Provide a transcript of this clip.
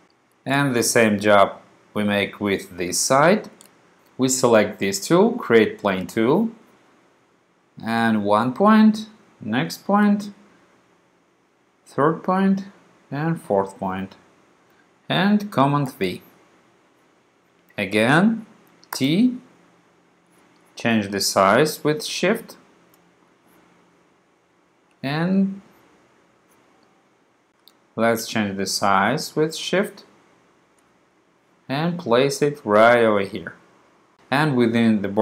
And the same job we make with this side. We select this tool, create plane tool, and 1 point, next point, third point, and fourth point, and Command V. Again, T, change the size with Shift, and let's change the size with Shift, and place it right over here. And within the